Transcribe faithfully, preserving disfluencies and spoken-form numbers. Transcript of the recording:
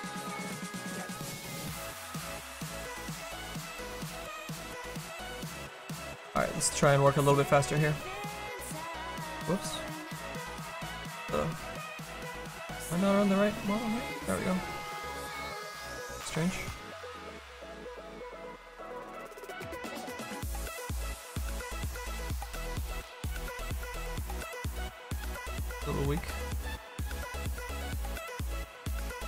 Alright, let's try and work a little bit faster here. Whoops. Uh, am I not on the right bottom? There we go. Strange. A little weak.